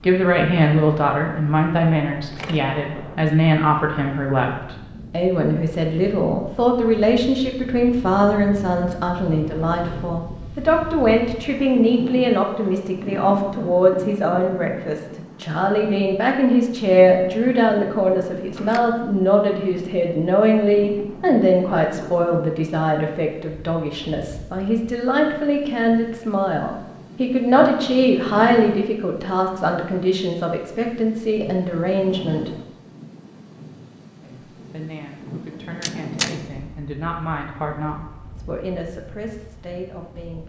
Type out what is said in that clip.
"Give the right hand, little daughter, and mind thy manners," he added, as Nan offered him her left. Edwin, who said little, thought the relationship between father and sons utterly delightful. The doctor went, tripping neatly and optimistically off towards his own breakfast. Charlie leaned back in his chair, drew down the corners of his mouth, nodded his head knowingly, and then quite spoiled the desired effect of doggishness by his delightfully candid smile. He could not achieve highly difficult tasks under conditions of expectancy and derangement. The Nan, who could turn her hand to anything and did not mind hard knocks, were in a suppressed state of being